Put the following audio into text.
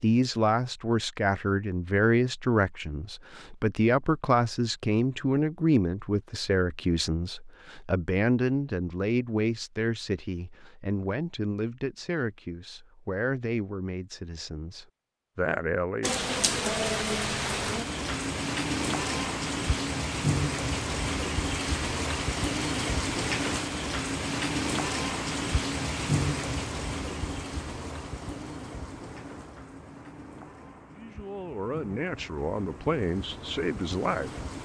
These last were scattered in various directions, but the upper classes came to an agreement with the Syracusans, abandoned and laid waste their city, and went and lived at Syracuse, where they were made citizens. That Ellie. Unusual or unnatural on the plains saved his life.